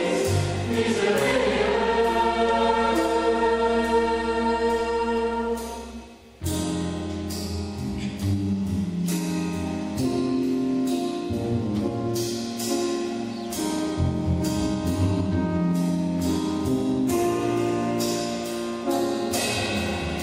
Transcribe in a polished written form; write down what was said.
(no speech)